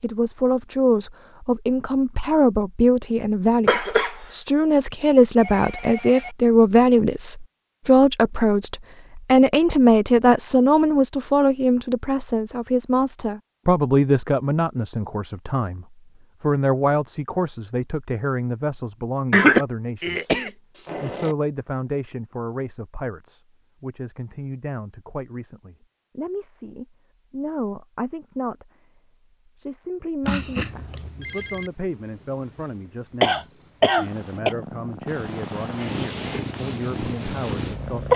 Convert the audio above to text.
It was full of jewels of incomparable beauty and value, strewn as carelessly about as if they were valueless. George approached and intimated that Sir Norman was to follow him to the presence of his master. Probably this got monotonous in course of time, for in their wild sea courses they took to harrying the vessels belonging to other nations, and so laid the foundation for a race of pirates, which has continued down to quite recently. Let me see. No, I think not. She simply mentioned the fact. He slipped on the pavement and fell in front of me just now, and as a matter of common charity I brought him in here. Full European powers have sought